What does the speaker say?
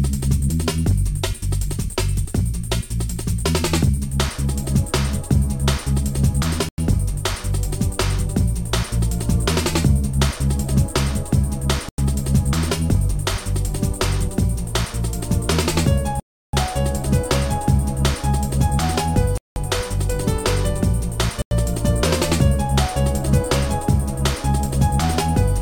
(no speech)